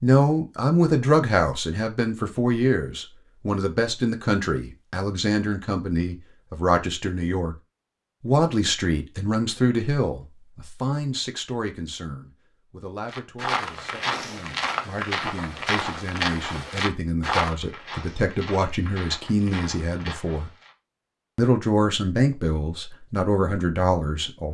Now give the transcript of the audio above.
No, I'm with a drug house and have been for 4 years. One of the best in the country, Alexander & Company of Rochester, New York. Wadley Street and runs through to Hill. A fine 6-story concern with a laboratory that is second to none. Margaret began close examination of everything in the closet, the detective watching her as keenly as he had before. Middle drawer, some bank bills, not over $100, all